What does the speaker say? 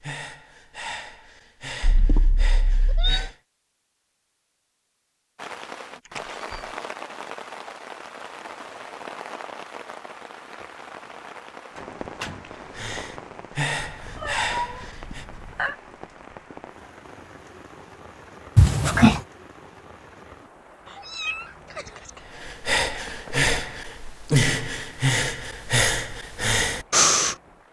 (no speech)